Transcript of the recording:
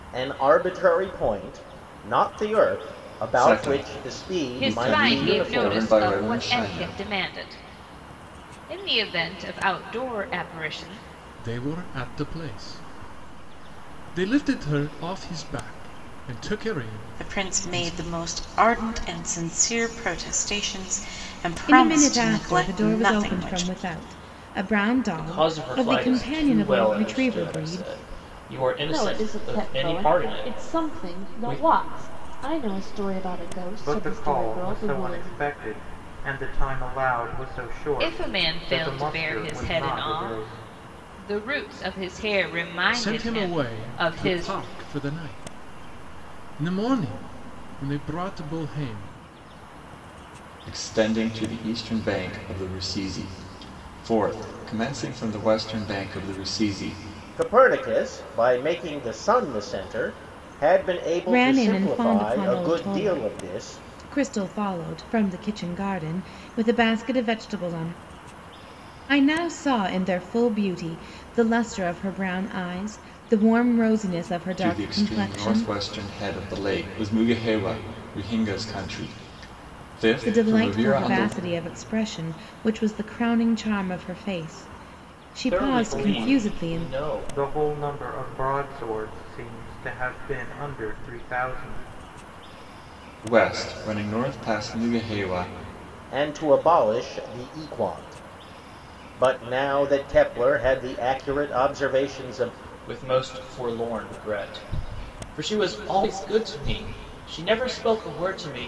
an arbitrary point, not the Earth, about which the speed might be uniform. His mind gave notice of what etiquette demanded. In the event of outdoor apparition, they were at the place. They lifted her off his back and took her in. The prince made the most ardent and sincere protestations and promised to neglect nothing. In a minute after, the door was opened from without. A brown dog of the companion of the retriever breed. You are innocent of any part in it. It's something that walks. I know a story about a ghost. But the call was so unexpected, and the time allowed was so short. If a man failed to bare his head in awe, the roots of his hair reminded him of his park for the night. In the morning, when they brought the bull home, extending to the eastern bank of the Rusizi. Fourth, commencing from the western bank of the Rusizi. Copernicus, by making the sun the center, had been able to simplify a good deal of this. Crystal followed from the kitchen garden with a basket of vegetables on her. I now saw in their full beauty the luster of her brown eyes, the warm rosiness of her dark complexion. To the extreme northwestern head of the lake was Mugahewa, Ruhinga's country. Fifth, the delightful vivacity of expression, which was the crowning charm of her face. She paused confusedly and the whole number of broadswords seems to have been under 3,000. West, running north past Mugahewa, and to abolish the equant. But now that Kepler had the accurate observations of with most forlorn regret, for she was always good to me. She never spoke a word to me